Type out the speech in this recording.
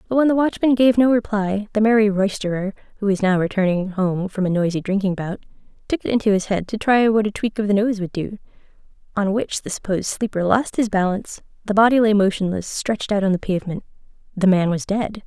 But when the watchman gave no reply, the merry roisterer, who was now returning home from a noisy drinking bout, took it into his head to try what a tweak of the nose would do, on which the supposed sleeper lost his balance, the body lay motionless, stretched out on the pavement. The man was dead.